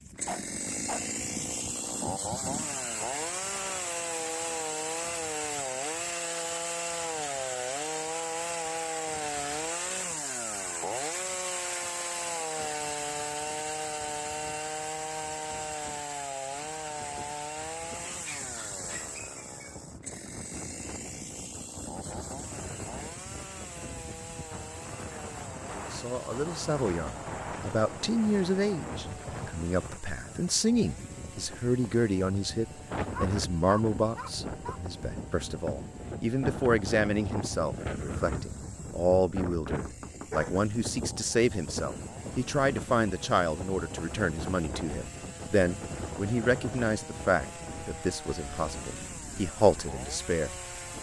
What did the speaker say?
Saw a little Savoyard, about 10 years of age, coming up the path and singing, his hurdy-gurdy on his hip and his marble box on his back. First of all, even before examining himself and reflecting, all bewildered, like one who seeks to save himself, he tried to find the child in order to return his money to him. Then, when he recognized the fact that this was impossible, he halted in despair.